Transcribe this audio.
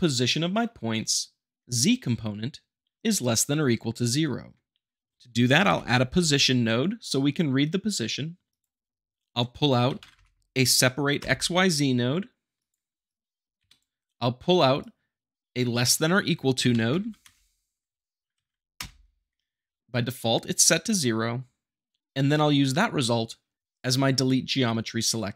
position of my points, z component, is less than or equal to 0. To do that, I'll add a position node so we can read the position. I'll pull out a separate XYZ node. I'll pull out a less than or equal to node. By default, it's set to 0. And then I'll use that result as my delete geometry selector.